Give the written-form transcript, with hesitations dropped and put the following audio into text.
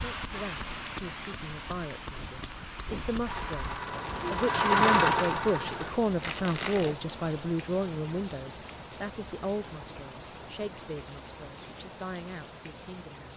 Next to that, he was sleeping with Violet's mother, is the musk rose, of which you remember the great bush at the corner of the south wall just by the blue drawing-room windows. That is the old musk rose, Shakespeare's musk rose, which is dying out with the kingdom now.